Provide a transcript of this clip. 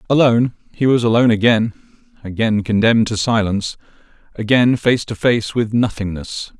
Alone, he was alone again condemned to silence, again face to face with nothingness,